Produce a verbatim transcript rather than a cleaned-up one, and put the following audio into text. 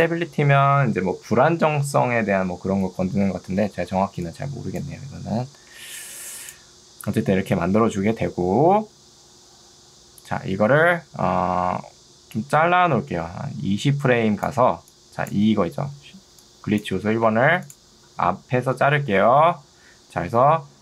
스테빌리티면 이제 뭐 불안정성에 대한 뭐 그런 걸 건드는 것 같은데 제가 정확히는 잘 모르겠네요. 이거는 어쨌든 이렇게 만들어주게 되고, 자 이거를 어, 좀 잘라 놓을게요. 이십 프레임 가서, 자 이거 있죠. 글리치 요소 일 번을 앞에서 자를게요. 자 그래서